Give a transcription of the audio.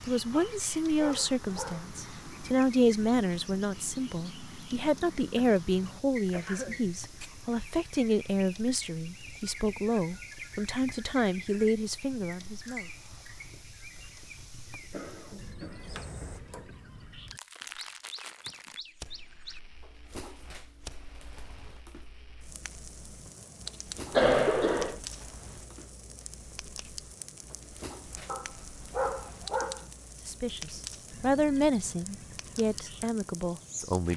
There was one singular circumstance. Thénardier's manners were not simple. He had not the air of being wholly at his ease, while affecting an air of mystery. He spoke low. From time to time he laid his finger on his mouth. Suspicious, rather menacing, yet amicable. It's only